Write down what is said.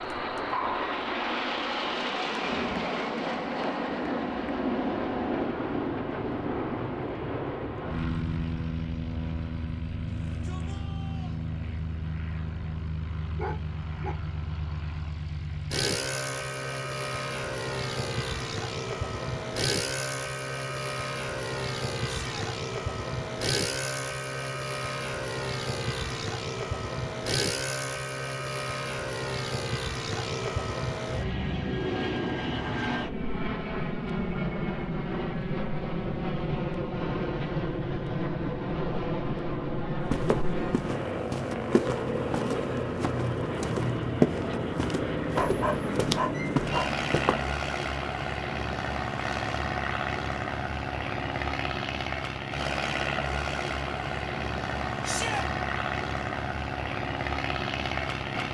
(no speech)